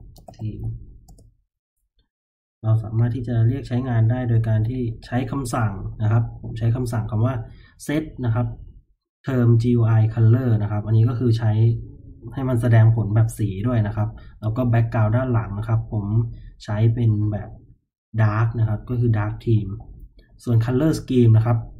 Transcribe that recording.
ทีมเราสามารถที่จะเรียกใช้งานได้โดยการที่ใช้คำสั่งนะครับผมใช้คำสั่งคำว่า set นะครับ term GUI color นะครับอันนี้ก็คือใช้ให้มันแสดงผลแบบสีด้วยนะครับแล้วก็ background ด้านหลังนะครับผมใช้เป็นแบบ dark นะครับก็คือ dark theme ส่วน color scheme นะครับ